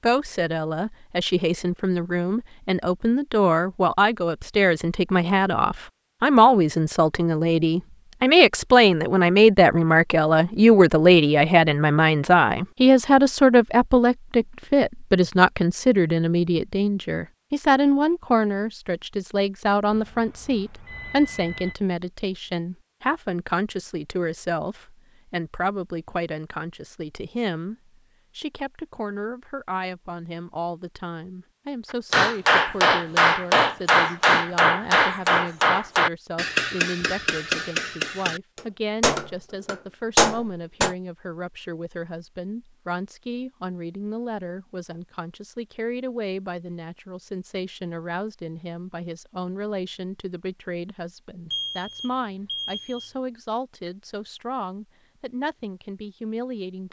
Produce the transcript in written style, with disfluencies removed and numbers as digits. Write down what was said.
go," said Ella, as she hastened from the room, "and open the door, while I go upstairs and take my hat off. I'm always insulting a lady. I may explain that when I made that remark, Ella, you were the lady I had in my mind's eye. He has had a sort of apoplectic fit, but is not considered in immediate danger." He sat in one corner, stretched his legs out on the front seat, and sank into meditation. Half unconsciously to herself, and probably quite unconsciously to him, she kept a corner of her eye upon him all the time. "I am so sorry for poor dear Lindore," said Lady Juliana, after having exhausted herself in invectives against his wife. Again, just as at the first moment of hearing of her rupture with her husband, Vronsky, on reading the letter, was unconsciously carried away by the natural sensation aroused in him by his own relation to the betrayed husband. "That's mine. I feel so exalted, so strong, that nothing can be humiliating